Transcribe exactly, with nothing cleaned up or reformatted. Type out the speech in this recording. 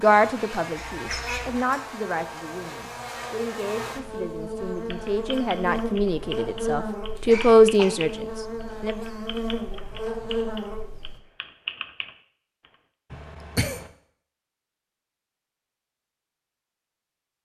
regard to the public peace, if not to the rights of the Union, would engage the citizens to whom the contagion had not communicated itself, to oppose the insurgents.